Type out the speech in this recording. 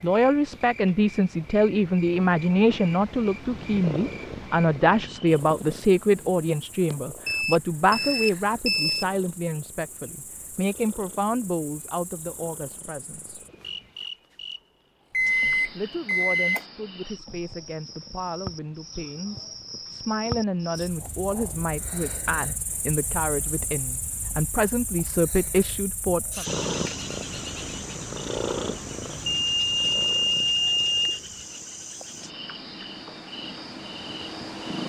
Loyal respect and decency tell even the imagination not to look too keenly and audaciously about the sacred audience chamber, but to back away rapidly, silently, and respectfully, making profound bows out of the august presence. Little Warden stood with his face against the parlor window panes, smiling and nodding with all his might to his aunt in the carriage within, and presently Sir Pitt issued forth from